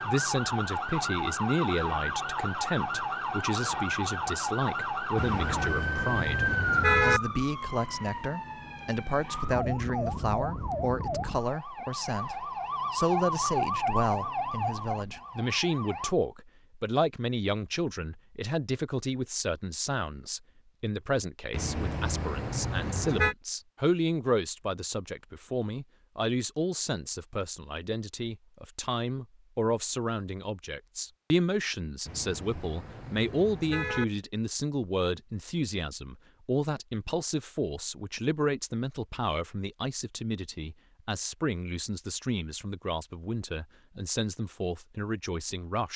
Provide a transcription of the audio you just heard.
This sentiment of pity is nearly allied to contempt, which is a species of dislike with a mixture of pride. As the bee collects nectar and departs without injuring the flower, or its color or scent, so let a sage dwell in his village. The machine would talk, but like many young children, it had difficulty with certain sounds, in the present case with aspirants and sibilants. Wholly engrossed by the subject before me, I lose all sense of personal identity, of time, or of surrounding objects. The emotions, says Whipple, may all be included in the single word enthusiasm, or that impulsive force which liberates the mental power from the ice of timidity, as spring loosens the streams from the grasp of winter and sends them forth in a rejoicing rush.